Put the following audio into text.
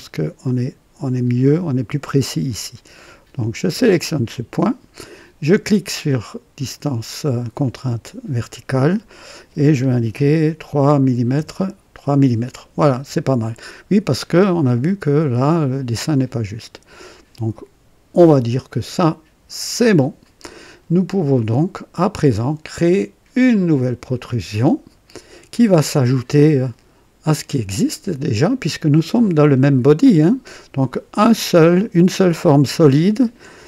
parce qu'on est mieux, on est plus précis ici. Donc je sélectionne ce point, je clique sur distance contrainte verticale et je vais indiquer 3 mm. Voilà, c'est pas mal. Oui, parce qu'on a vu que là, le dessin n'est pas juste. Donc on va dire que ça, c'est bon. Nous pouvons donc à présent créer une nouvelle protrusion qui va s'ajouter à ce qui existe déjà, puisque nous sommes dans le même body, hein. Donc une seule forme solide